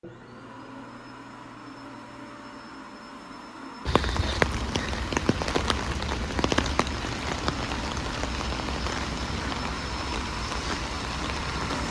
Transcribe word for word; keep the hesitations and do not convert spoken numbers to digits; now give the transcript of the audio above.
(no speech)